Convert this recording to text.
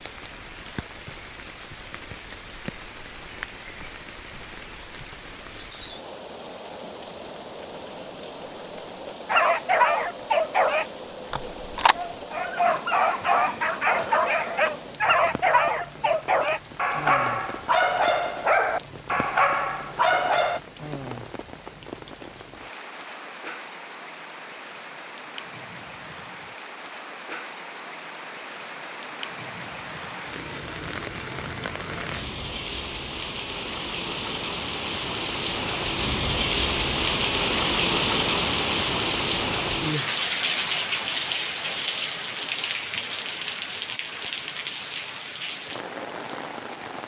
(no speech)